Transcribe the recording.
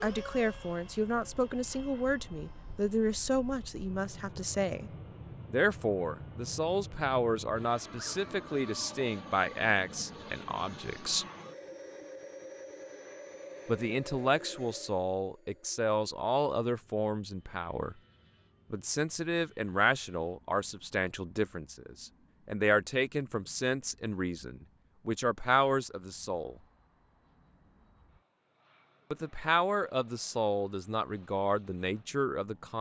"I declare, Florence, you have not spoken a single word to me, though there is so much that you must have to say." Therefore, the soul's powers are not specifically distinct by acts and objects. But the intellectual soul excels all other forms in power. But sensitive and rational are substantial differences, and they are taken from sense and reason, which are powers of the soul. But the power of the soul does not regard the nature of the